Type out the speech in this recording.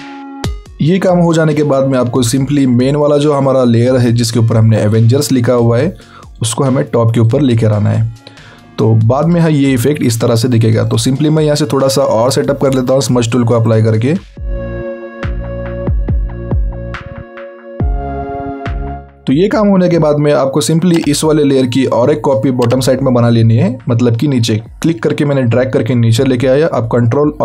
ये काम हो जाने के बाद में आपको सिंपली मेन वाला जो हमारा लेयर है जिसके ऊपर हमने एवेंजर्स लिखा हुआ है उसको हमें टॉप के ऊपर लेकर आना है। तो बाद में है ये इफेक्ट इस तरह से दिखेगा। तो सिंपली मैं यहाँ से थोड़ा सा और सेटअप कर लेता हूँ स्मज टूल को अप्लाई करके। तो ये काम होने के बाद में आपको सिंपली इस वाले लेयर की और एक कॉपी बॉटम साइड में बना लेनी है, मतलब कि नीचे क्लिक करके मैंने ड्रैग करके नीचे लेके आया। आप कंट्रोल